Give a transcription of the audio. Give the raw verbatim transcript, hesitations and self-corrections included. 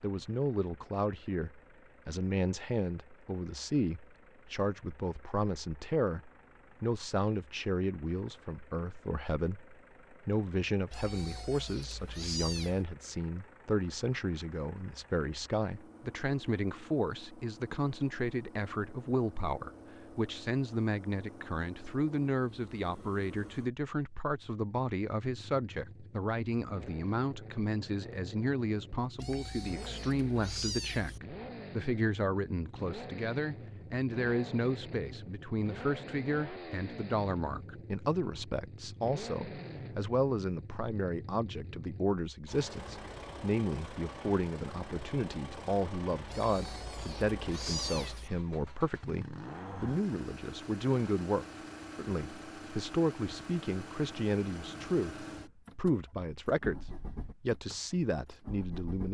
there was no little cloud here, as a man's hand over the sea, charged with both promise and terror, no sound of chariot wheels from earth or heaven, no vision of heavenly horses such as a young man had seen thirty centuries ago in this very sky. The transmitting force is the concentrated effort of willpower, which sends the magnetic current through the nerves of the operator to the different parts of the body of his subject. The writing of the amount commences as nearly as possible to the extreme left of the check. The figures are written close together, and there is no space between the first figure and the dollar mark. In other respects, also, as well as in the primary object of the order's existence, namely the affording of an opportunity to all who loved God to dedicate themselves to Him more perfectly, the new religious were doing good work. Certainly, historically speaking, Christianity was true, proved by its records. Yet to see that needed illumination.